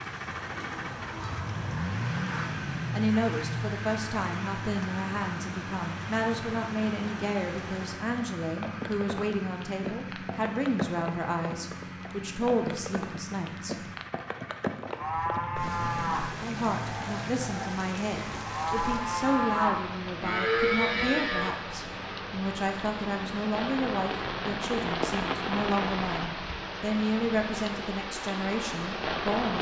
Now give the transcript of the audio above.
And he noticed for the first time how thin her hands had become. Matters were not made any gayer because Angela, who was waiting on table, had rings round her eyes, which told of sleepless nights. My heart could not listen to my head. It beat so loud when you were by it could not hear, perhaps, in which I felt that I was no longer your wife, your children seemed no longer mine. They merely represented the next generation, born